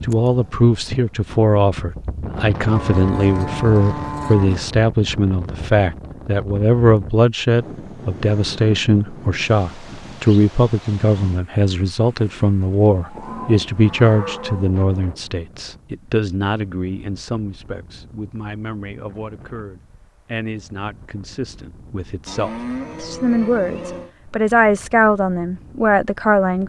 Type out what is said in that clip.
To all the proofs heretofore offered, I confidently refer for the establishment of the fact that whatever of bloodshed, of devastation, or shock to Republican government has resulted from the war is to be charged to the northern states. It does not agree in some respects with my memory of what occurred and is not consistent with itself. It's them in words, but his eyes scowled on them, whereat the carline